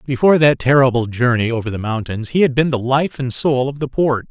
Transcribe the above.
Before that terrible journey over the mountains, he had been the life and soul of the port.